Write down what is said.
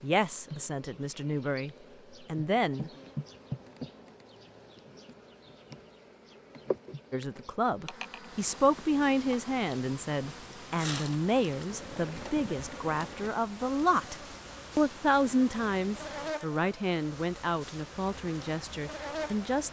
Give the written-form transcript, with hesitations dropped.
"Yes," assented Mr. Newberry. And then at the club he spoke behind his hand and said, "And the mayor's the biggest grafter of the lot." 1,000 times. Her right hand went out in a faltering gesture, and just